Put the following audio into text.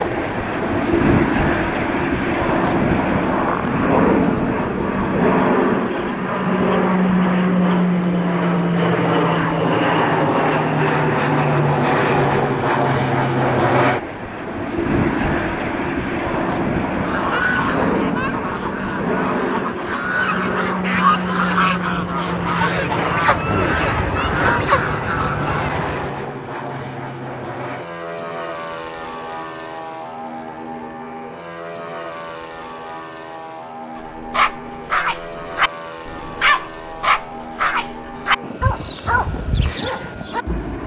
(no speech)